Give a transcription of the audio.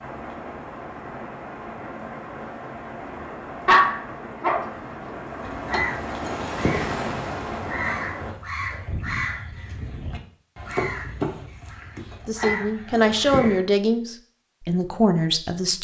This evening, can I show him your diggings? In the corners of the